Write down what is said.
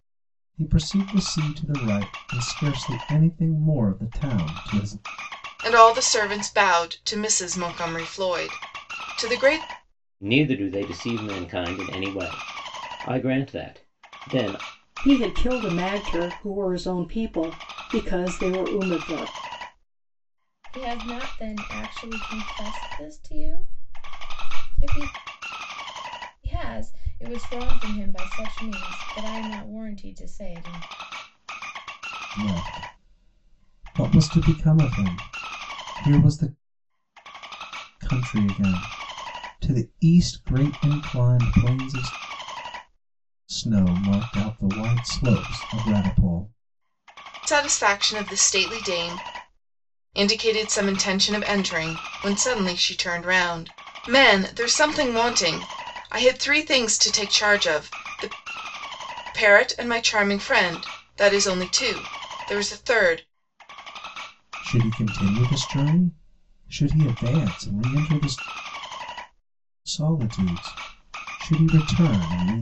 He perceived the sea to the right, and scarcely anything more of the town to his left. And all the servants bowed to Mrs. Montgomery Floyd. To the great... Neither do they deceive mankind in any way. I grant that. Then... He had killed a Magter who were his own people, because they were Umedver. He has not then actually confessed this to you? If he has, it was drawn from him by such means that I am not warranted to say it. No. What was to become of him? Here was the country again. To the east, great inclined plains of snow marked out the wide slopes of Radipole. Satisfaction of the stately dame indicated some intention of entering, when suddenly she turned round. Men, there's something wanting. I had 3 things to take charge of. The parrot and my charming friend. That is only 2. There is a 3rd. Should he continue this journey? Should he advance and re-enter the solitudes? Should he return and